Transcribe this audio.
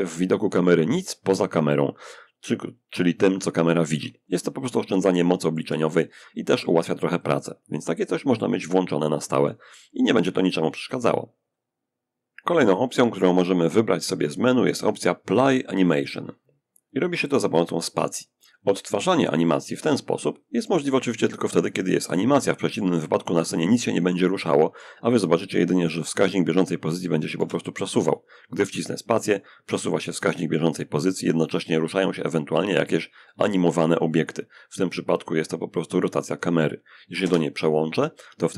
w widoku kamery nic poza kamerą, czyli tym, co kamera widzi. Jest to po prostu oszczędzanie mocy obliczeniowej i też ułatwia trochę pracę, więc takie coś można mieć włączone na stałe i nie będzie to niczemu przeszkadzało. Kolejną opcją, którą możemy wybrać sobie z menu, jest opcja Play Animation. I robi się to za pomocą spacji. Odtwarzanie animacji w ten sposób jest możliwe oczywiście tylko wtedy, kiedy jest animacja. W przeciwnym wypadku na scenie nic się nie będzie ruszało, a wy zobaczycie jedynie, że wskaźnik bieżącej pozycji będzie się po prostu przesuwał. Gdy wcisnę spację, przesuwa się wskaźnik bieżącej pozycji, jednocześnie ruszają się ewentualnie jakieś animowane obiekty. W tym przypadku jest to po prostu rotacja kamery. Jeśli do niej przełączę, to